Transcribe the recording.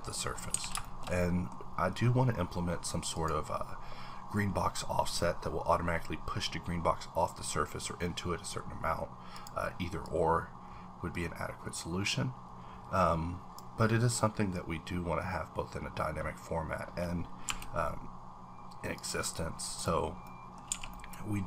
the surface. And I do want to implement some sort of green box offset that will automatically push the green box off the surface or into it a certain amount. Either or would be an adequate solution. But it is something that we do want to have both in a dynamic format and in existence. So we